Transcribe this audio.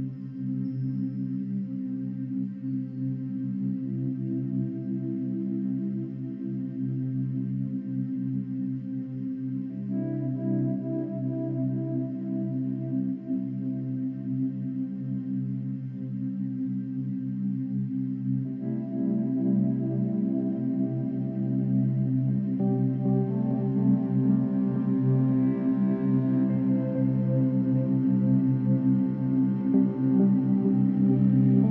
(no speech)